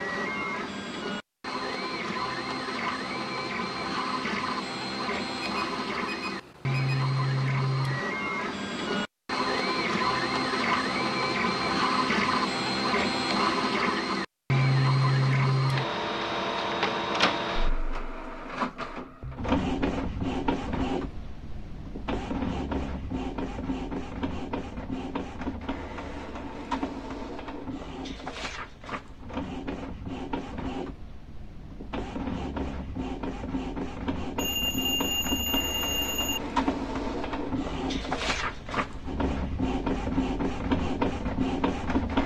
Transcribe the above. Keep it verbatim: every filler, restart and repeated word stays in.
(no speech)